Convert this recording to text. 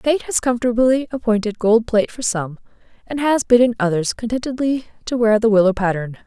Fate has comfortably appointed gold plate for some, and has bidden others contentedly to wear the willow pattern.